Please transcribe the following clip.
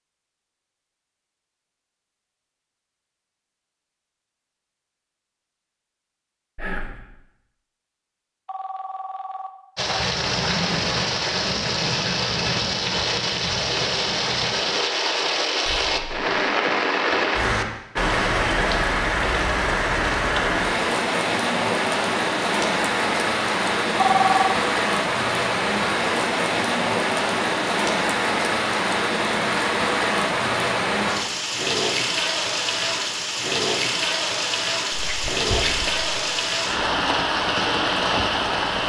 (no speech)